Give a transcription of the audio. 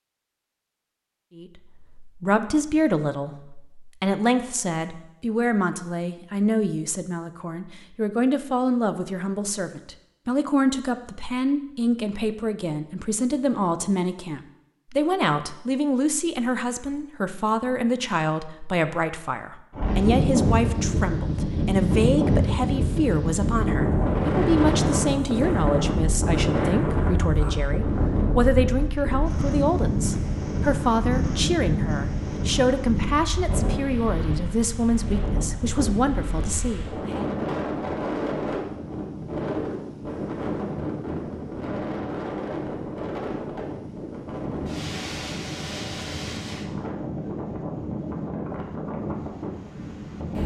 rubbed his beard a little, and at length said, "Beware, Montalais, I know you," said Malicorne. "You are going to fall in love with your humble servant." Malicorne took up the pen, ink, and paper again, and presented them all to Manicamp. They went out, leaving Lucy and her husband, her father, and the child by a bright fire. And yet his wife trembled, and a vague but heavy fear was upon her. "It will be much the same to your knowledge, miss, I should think," retorted Jerry, "whether they drink your health or the old un's." Her father, cheering her, showed a compassionate superiority to this woman's weakness, which was wonderful to see.